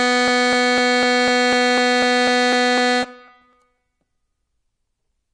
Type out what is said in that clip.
(no speech)